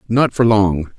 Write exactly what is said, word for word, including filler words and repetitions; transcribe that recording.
Not for long.